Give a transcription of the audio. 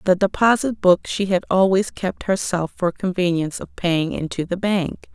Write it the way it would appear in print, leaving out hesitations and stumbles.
The deposit book she had always kept herself for convenience of paying into the bank.